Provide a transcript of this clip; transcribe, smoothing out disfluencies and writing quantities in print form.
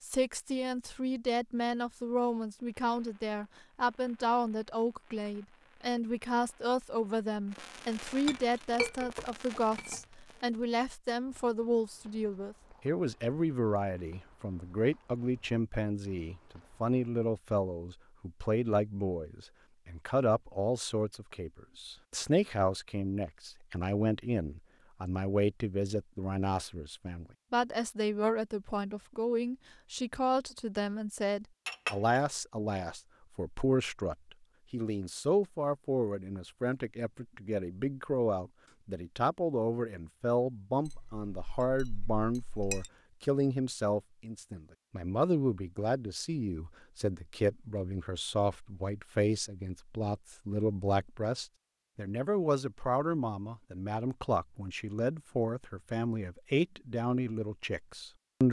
60 and 3 dead men of the Romans we counted there, up and down that oak glade, and we cast earth over them, and 3 dead dastards of the Goths, and we left them for the wolves to deal with. Here was every variety, from the great ugly chimpanzee to the funny little fellows who played like boys, and cut up all sorts of capers. The snake house came next, and I went in, on my way to visit the rhinoceros family. But as they were at the point of going, she called to them and said, "Alas, alas, for poor Strut. He leaned so far forward in his frantic effort to get a big crow out that he toppled over and fell bump on the hard barn floor, killing himself instantly." "My mother will be glad to see you," said the kit, rubbing her soft white face against Blot's little black breast. There never was a prouder mamma than Madam Cluck when she led forth her family of 8 downy little chicks.